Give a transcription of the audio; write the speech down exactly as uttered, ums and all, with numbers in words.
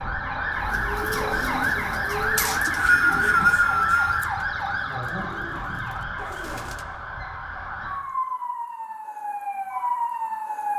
(no speech)